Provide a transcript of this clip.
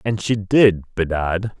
And she did, Bedad.